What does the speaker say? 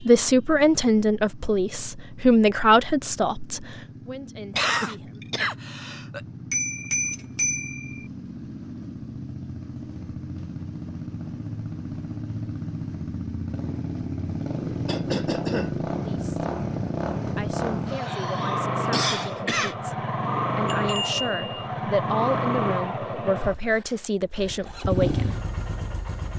The superintendent of police, whom the crowd had stopped, went in to see him. I soon fancy that my success would be complete, and I am sure that all in the room were prepared to see the patient awaken.